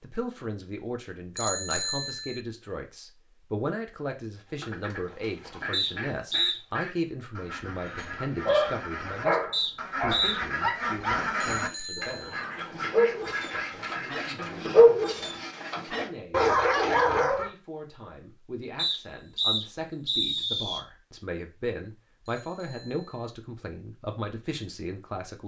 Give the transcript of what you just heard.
The pilferings of the orchard and garden I confiscated as droits, but when I had collected a sufficient number of eggs to furnish a nest, I gave information of my pretended discovery to my mistress, who, thinking she was now changed for the better, three-four time with the accent on the second beat of the bar. As may have been, my father had no cause to complain of my deficiency in classical